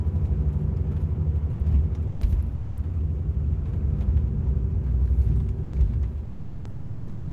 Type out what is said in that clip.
(no speech)